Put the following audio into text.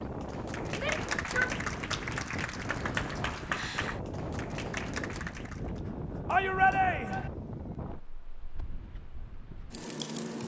Are you ready?